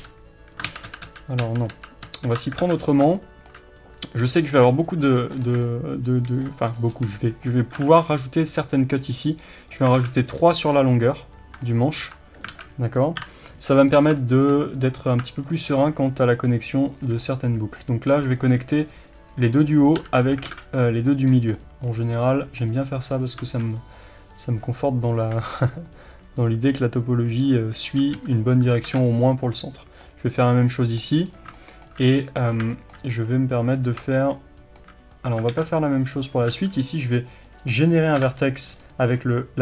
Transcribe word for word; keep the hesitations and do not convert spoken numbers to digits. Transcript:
Alors non, on va s'y prendre autrement. Je sais que je vais avoir beaucoup de... de, de, de enfin, beaucoup, je vais, je vais pouvoir rajouter certaines cuts ici. Je vais en rajouter trois sur la longueur du manche. D'accord? Ça va me permettre d'être un petit peu plus serein quant à la connexion de certaines boucles. Donc là, je vais connecter les deux du haut avec euh, les deux du milieu. En général, j'aime bien faire ça parce que ça me, ça me conforte dans la dans l'idée que la topologie euh, suit une bonne direction au moins pour le centre. Je vais faire la même chose ici. Et euh, je vais me permettre de faire... Alors on va pas faire la même chose pour la suite. Ici je vais générer un vertex avec le,